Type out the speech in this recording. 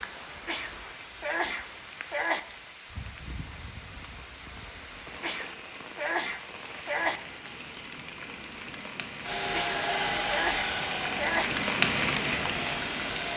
(no speech)